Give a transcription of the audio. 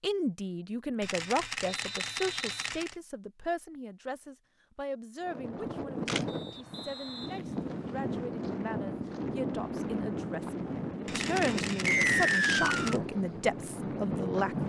Indeed, you can make a rough guess at the social status of the person he addresses by observing which one of his 27 nicely graduated manners he adopts in addressing him. He turns to me with a sudden shocked look in the depths of the lack